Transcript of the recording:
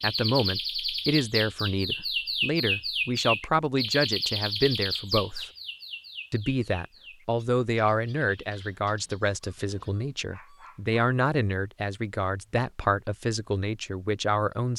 At the moment, it is there for neither. Later, we shall probably judge it to have been there for both. To be that, although they are inert as regards the rest of physical nature, they are not inert as regards that part of physical nature which our own